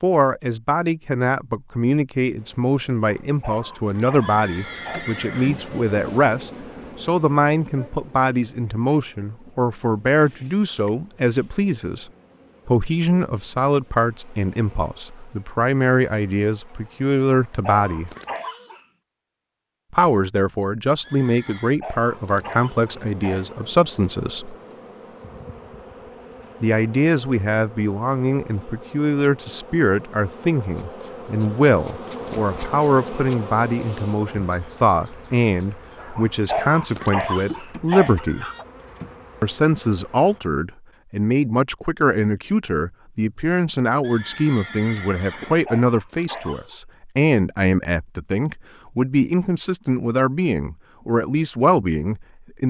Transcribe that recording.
4. His body cannot but communicate its motion by impulse to another body, which it meets with at rest, so the mind can put bodies into motion, or forbear to do so, as it pleases. Cohesion of solid parts and impulse, the primary ideas peculiar to body. Powers, therefore, justly make a great part of our complex ideas of substances. The ideas we have belonging and peculiar to spirit are thinking, and will, or a power of putting body into motion by thought, and, which is consequent to it, liberty. Our senses altered, and made much quicker and acuter, the appearance and outward scheme of things would have quite another face to us, and, I am apt to think, would be inconsistent with our being, or at least well-being,